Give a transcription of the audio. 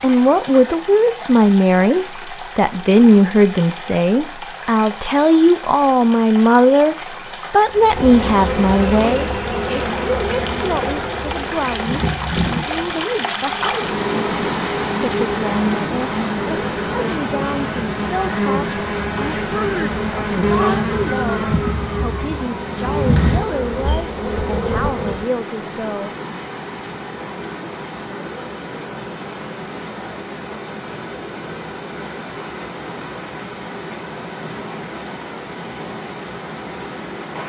And what were the words, my Mary, that then you heard them say? I'll tell you all, my mother, but let me have my way. If you make clothes for the brownie, she will leave the house, said the grandmother, and coming down from the hilltop, you heard from down below how busy the jolly miller was, and how the wheel did go.